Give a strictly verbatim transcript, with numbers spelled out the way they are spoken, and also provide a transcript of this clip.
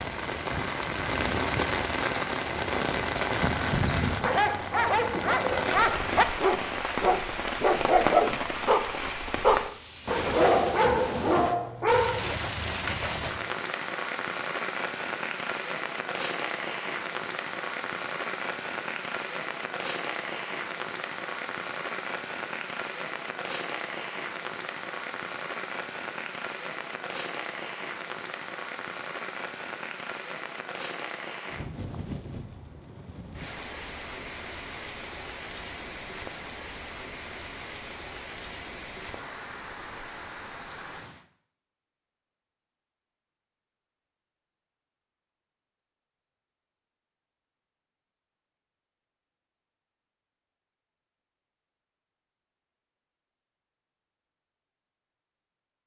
(no speech)